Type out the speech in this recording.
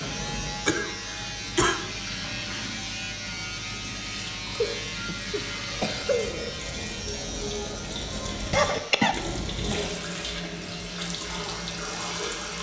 (no speech)